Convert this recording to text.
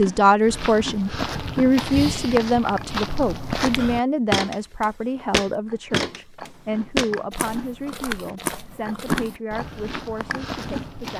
his daughter's portion. He refused to give them up to the Pope, who demanded them as property held of the Church, and who, upon his refusal, sent the Patriarch with forces to take possession.